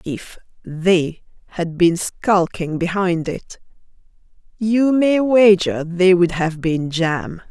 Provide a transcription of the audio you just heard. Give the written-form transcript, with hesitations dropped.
if they had been skulking behind it. You may wager they would have been jam.